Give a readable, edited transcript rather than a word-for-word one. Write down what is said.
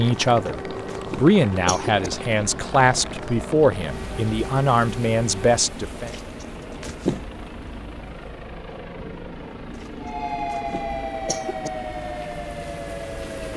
each other. Brian now had his hands clasped before him in the unarmed man's best defense.